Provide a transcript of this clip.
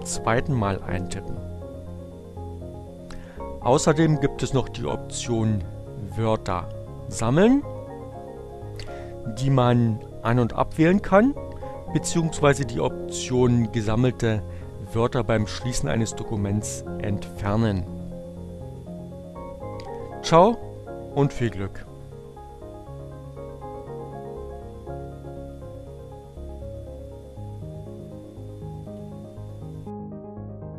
zweiten Mal eintippen. Außerdem gibt es noch die Option Wörter sammeln, die man an- und abwählen kann, beziehungsweise die Option gesammelte Wörter beim Schließen eines Dokuments entfernen. Ciao und viel Glück!